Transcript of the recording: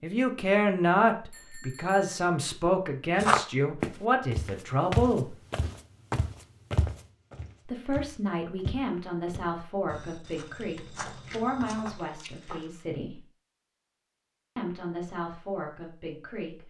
If you care not, because some spoke against you, what is the trouble? The first night we camped on the South Fork of Big Creek, 4 miles west of Hays City.